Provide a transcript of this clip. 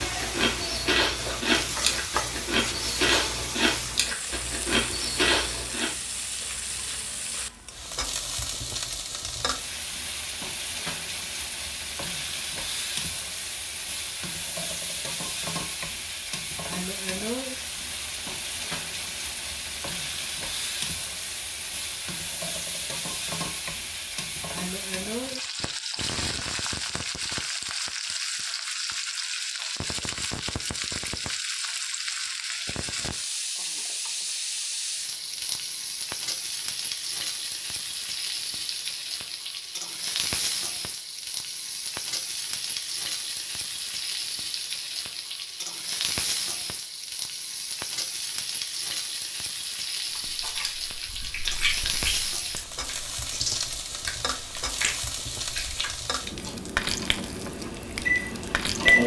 Aduk-aduk. Aduk-aduk.